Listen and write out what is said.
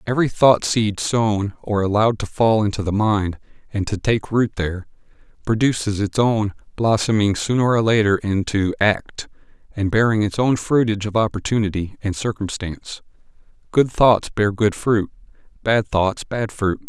Every thought seed sown or allowed to fall into the mind and to take root there produces its own, blossoming sooner or later into act, and bearing its own fruitage of opportunity and circumstance. Good thoughts bear good fruit, bad thoughts bad fruit.